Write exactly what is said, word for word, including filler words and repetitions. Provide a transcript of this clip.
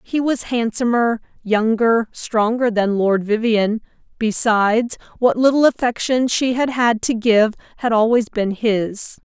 He was handsomer, younger, stronger than Lord Vivian. Besides, what little affection she had had to give had always been his.